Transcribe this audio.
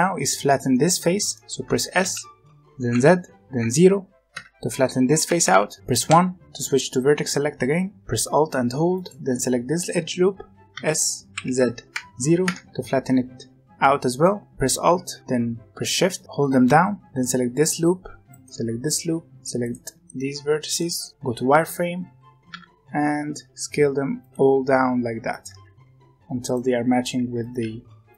now is flatten this face, so press S, then Z, then 0 to flatten this face out, press 1 to switch to vertex select again, press Alt and hold, then select this edge loop, S, Z, 0 to flatten it out as well, press Alt, then press Shift, hold them down, then select this loop, select these vertices, go to wireframe, and scale them all down like that until they are matching with the